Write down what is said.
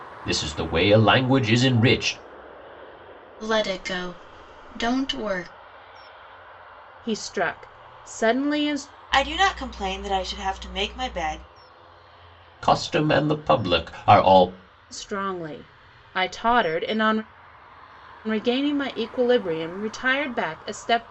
This is the way a language is enriched. Let it go. Don't work. He struck. Suddenly I do not complain that I should have to make my bed. Custom and the public are all strongly. I tottered, and on regaining my equilibrium, retired back a step